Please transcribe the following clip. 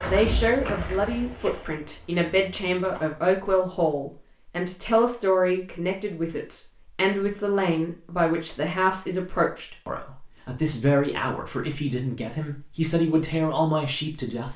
They show a bloody footprint in a bedchamber of Oakwell Hall, and tell a story connected with it, and with the lane by which the house is approached. At this very hour, for if he didn't get him, he said he would tear all my sheep to death.